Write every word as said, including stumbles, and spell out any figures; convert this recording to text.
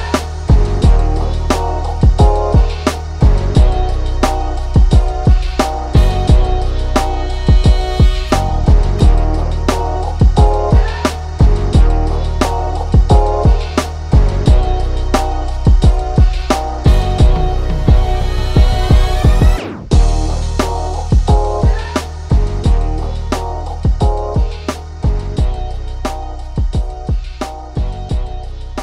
(no speech)